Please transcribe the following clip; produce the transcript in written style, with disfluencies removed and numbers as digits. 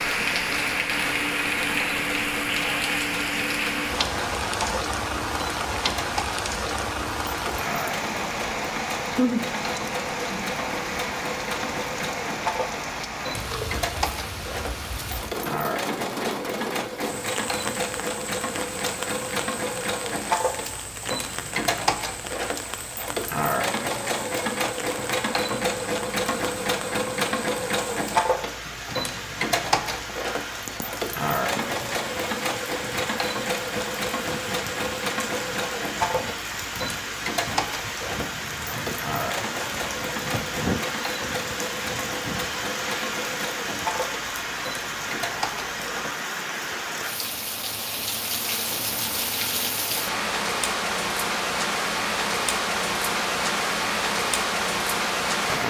(no speech)